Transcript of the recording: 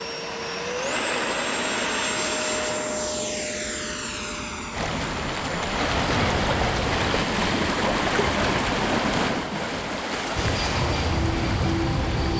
(no speech)